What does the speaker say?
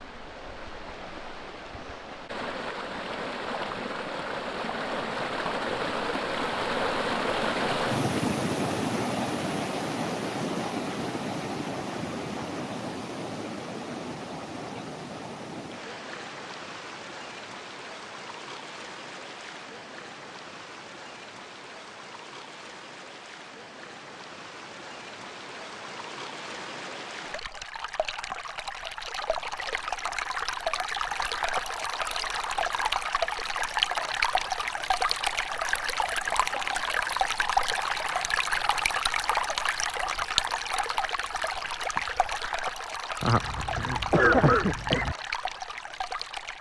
(no speech)